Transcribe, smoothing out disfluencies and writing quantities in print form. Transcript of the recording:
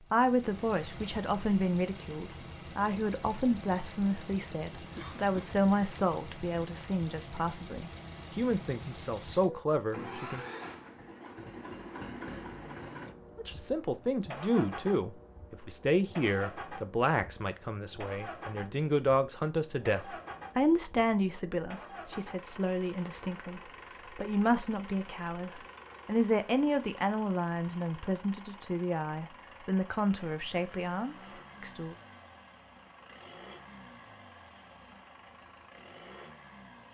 I with the voice which had often been ridiculed, I who had often blasphemously said that I would sell my soul to be able to sing just passably. Humans think themselves so clever. Such a simple thing to do, too. If we stay here, the blacks might come this way, and their dingo dogs hunt us to death. I understand you, Sibylla, she said slowly and distinctly, but you must not be a coward. And is there any of the animal lines no pleasanter to the eye than the contour of shapely arms?